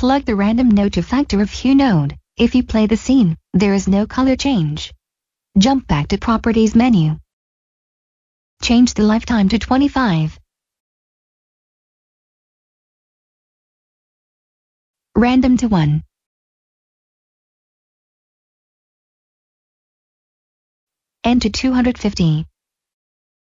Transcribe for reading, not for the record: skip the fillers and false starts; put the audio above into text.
Plug the random node to factor of hue node. If you play the scene, there is no color change. Jump back to Properties menu. Change the lifetime to 25. Random to 1. N to 250.